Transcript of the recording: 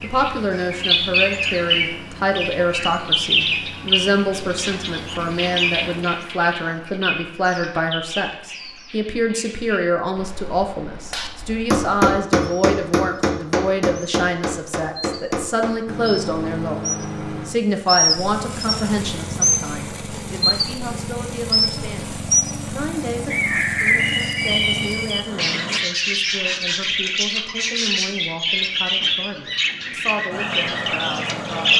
The popular notion of hereditary titled aristocracy resembles her sentiment for a man that would not flatter and could not be flattered by her sex. He appeared superior almost to awfulness. Studious eyes, devoid of warmth, devoid of the shyness of sex, that suddenly closed on their look, signified a want of comprehension of some kind. It might be hostility of understanding. 9 days had passed, and the 10th day was nearly at an end, when she was good and her pupil had taken the morning walk in the cottage garden. Saw the look in her brows and thought,